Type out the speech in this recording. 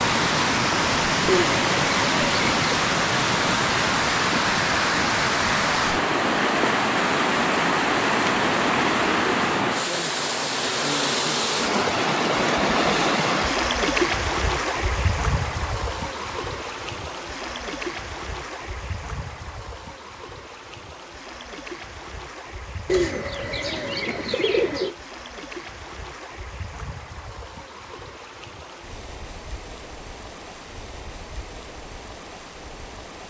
(no speech)